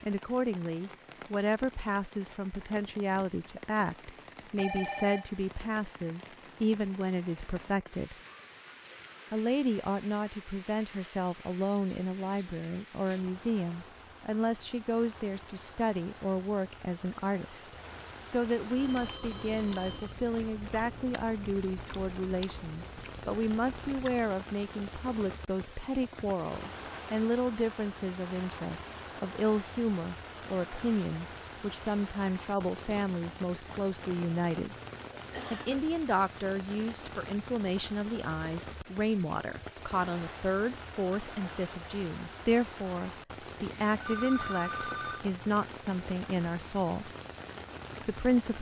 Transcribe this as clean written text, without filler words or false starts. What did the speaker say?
and accordingly whatever passes from potentiality to act may be said to be passive even when it is perfected. A lady ought not to present herself alone in a library or a museum unless she goes there to study or work as an artist. So that we must begin by fulfilling exactly our duties toward relations, but we must beware of making public those petty quarrels and little differences of interest, of ill humor or opinion, which sometimes trouble families most closely united. An Indian doctor used for inflammation of the eyes rainwater, caught on the 3rd, 4th, and 5th of June. Therefore, the active intellect is not something in our soul. The principle